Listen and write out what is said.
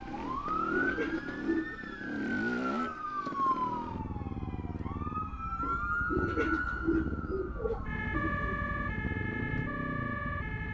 (no speech)